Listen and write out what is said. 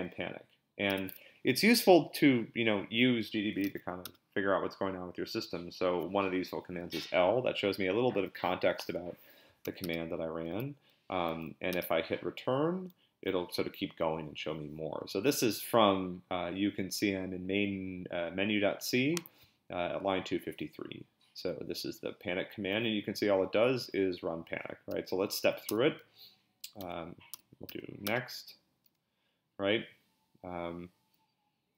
panic. And it's useful to, use GDB to kind of figure out what's going on with your system. So one of the useful commands is L. That shows me a little bit of context about the command that I ran. And if I hit return, it'll sort of keep going and show me more. So this is from, you can see I'm in main menu.c at line 253. So this is the panic command, and you can see all it does is run panic, right? So let's step through it. We'll do next, right?